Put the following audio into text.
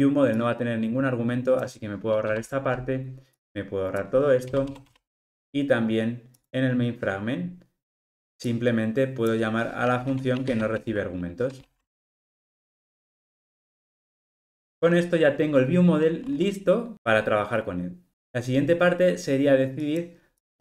ViewModel no va a tener ningún argumento, así que me puedo ahorrar esta parte, me puedo ahorrar todo esto. Y también en el main fragment simplemente puedo llamar a la función que no recibe argumentos. Con esto ya tengo el ViewModel listo para trabajar con él. La siguiente parte sería decidir